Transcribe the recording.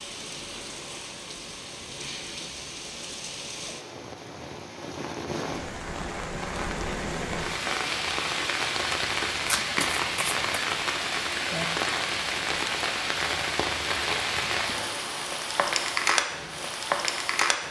(no speech)